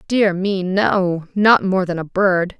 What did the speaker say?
Dear me, no, not more than a bird.